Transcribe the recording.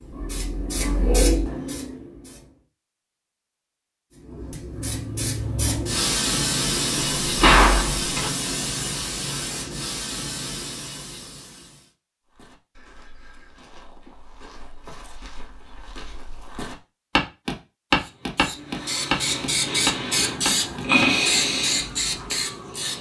(no speech)